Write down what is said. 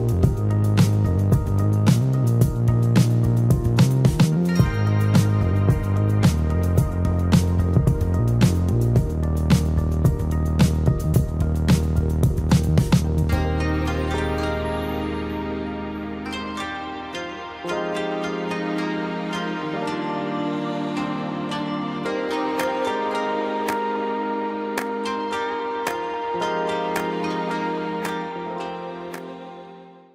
(no speech)